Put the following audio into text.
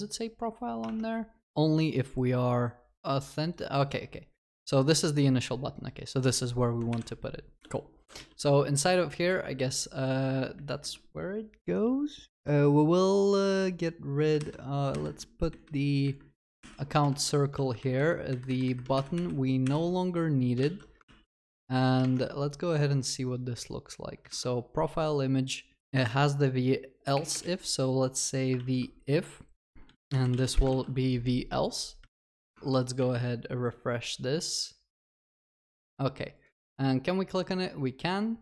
it say profile on there? Only if we are authentic. Okay. So this is the initial button. Okay, so this is where we want to put it. Cool. So inside of here, I guess that's where it goes. We will get rid, let's put the account circle here. The button we no longer needed. And let's go ahead and see what this looks like. So profile image, it has the else if, so let's say the if, and this will be the else. Let's go ahead and refresh this. Okay, and can we click on it? We can.